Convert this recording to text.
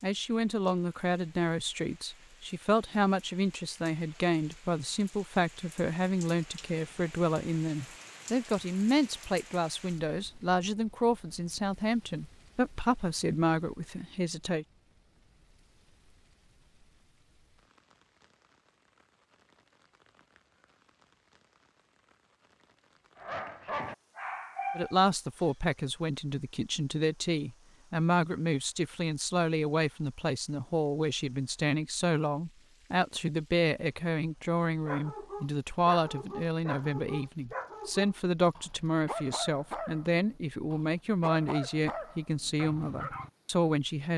As she went along the crowded narrow streets, she felt how much of interest they had gained by the simple fact of her having learned to care for a dweller in them. "They've got immense plate-glass windows, larger than Crawford's in Southampton." "But Papa," said Margaret with hesitation. But at last the 4 packers went into the kitchen to their tea, and Margaret moved stiffly and slowly away from the place in the hall where she had been standing so long, out through the bare, echoing drawing-room into the twilight of an early November evening. "Send for the doctor tomorrow for yourself, and then, if it will make your mind easier, he can see your mother." Saw when she had